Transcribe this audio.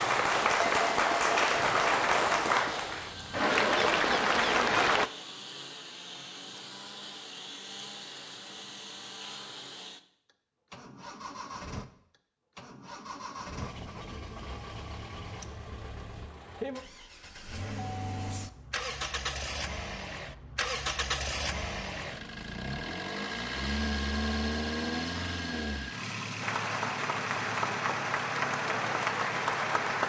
(no speech)